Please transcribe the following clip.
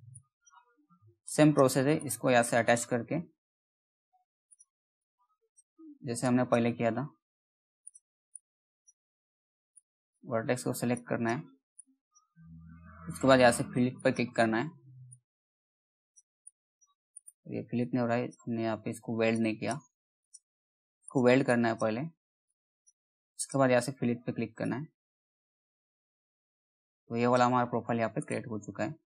Same process है, इसको यहाँ से अटैच करके जैसे हमने पहले किया था, वर्टेक्स को सिलेक्ट करना है, उसके बाद यहाँ से फ्लिप पर क्लिक करना है। ये फ्लिप नहीं हो रहा है, हमने यहाँ पे इसको वेल्ड नहीं किया, इसको वेल्ड करना है पहले, उसके बाद यहाँ से फ्लिप पे क्लिक करना है। तो ये वाला हमारा प्रोफाइल यहाँ पे क्रिएट हो चुका है।